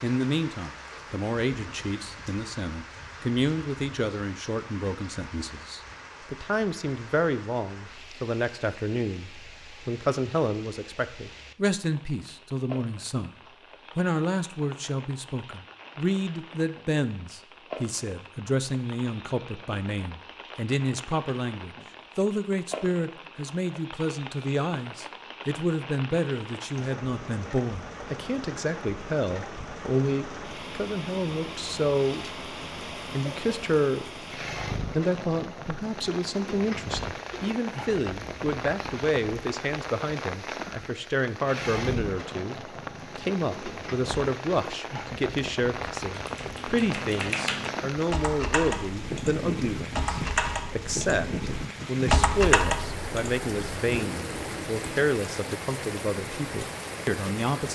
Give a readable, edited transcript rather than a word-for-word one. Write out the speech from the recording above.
In the meantime, the more aged chiefs in the Senate communed with each other in short and broken sentences. The time seemed very long till the next afternoon, when Cousin Helen was expected. Rest in peace till the morning sun, when our last words shall be spoken. Read that bends, he said, addressing the young culprit by name, and in his proper language. Though the Great Spirit has made you pleasant to the eyes, it would have been better that you had not been born. I can't exactly tell, only Cousin Helen looked so... And you kissed her, and I thought perhaps it was something interesting. Even Philly, who had backed away with his hands behind him after staring hard for a minute or two, came up with a sort of rush to get his share of kissing. Pretty things are no more worldly than ugly ones, except when they spoil us by making us vain or careless of the comfort of other people. On the opposite